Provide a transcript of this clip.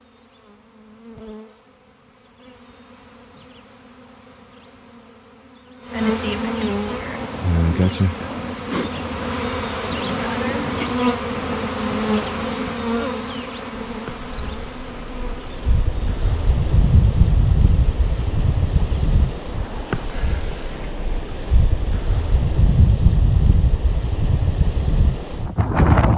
And to see if I can see her. I gotcha.